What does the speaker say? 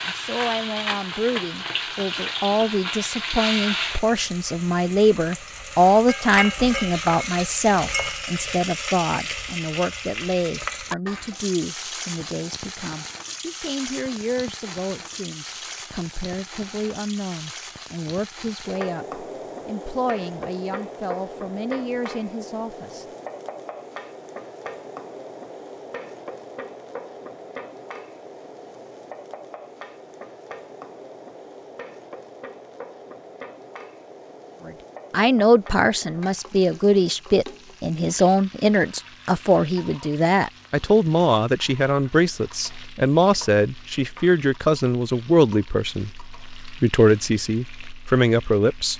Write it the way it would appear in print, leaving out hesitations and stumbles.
So I went on brooding over all the disappointing portions of my labor, all the time thinking about myself instead of God and the work that lay for me to do in the days to come. He came here years ago, it seems, comparatively unknown, and worked his way up, employing a young fellow for many years in his office. I knowed Parson must be a goodish bit in his own innards afore he would do that. I told Ma that she had on bracelets, and Ma said she feared your cousin was a worldly person, retorted Cece, trimming up her lips.